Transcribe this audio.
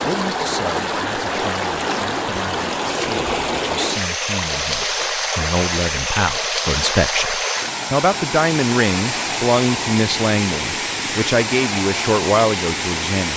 They used to say as a child don't go out after school because son came in home from an old loving pal for inspection. Now about the diamond ring belonging to Miss Langley, which I gave you a short while ago to examine.